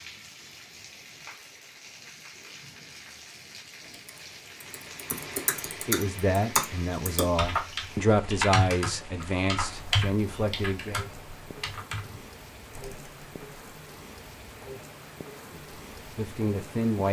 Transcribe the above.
It was that, and that was all. He dropped his eyes, advanced, genuflected a bit. Lifting the thin white